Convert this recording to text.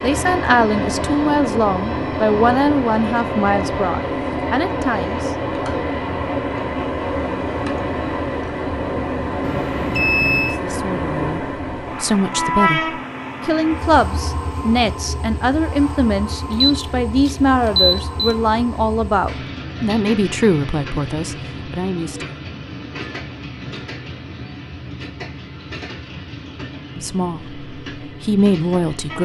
Laysan Island is 2 miles long by 1.5 miles broad, and at times so much the better. Killing clubs, nets, and other implements used by these marauders were lying all about. That may be true, replied Porthos, but I am used to it. Small. He made royalty great.